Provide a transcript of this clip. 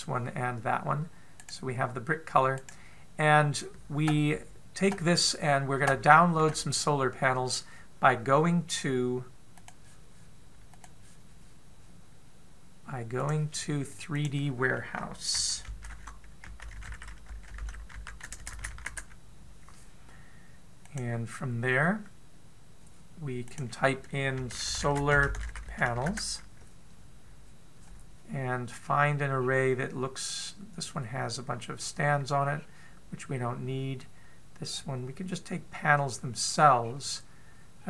this one and that one. So we have the brick color. And we take this and we're going to download some solar panels by going to 3D Warehouse. And from there, we can type in solar panels and find an array that looks, this one has a bunch of stands on it, which we don't need. This one, we can just take panels themselves.